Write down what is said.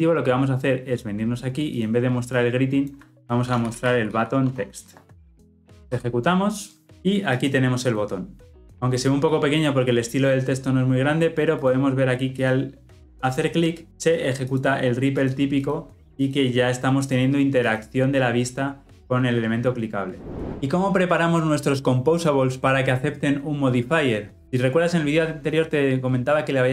Y lo que vamos a hacer es venirnos aquí y en vez de mostrar el greeting, vamos a mostrar el button text. Ejecutamos y aquí tenemos el botón. Aunque se ve un poco pequeño porque el estilo del texto no es muy grande, pero podemos ver aquí que al hacer clic se ejecuta el ripple típico y que ya estamos teniendo interacción de la vista con el elemento clicable. ¿Y cómo preparamos nuestros composables para que acepten un modifier? Si recuerdas, en el vídeo anterior te comentaba que le había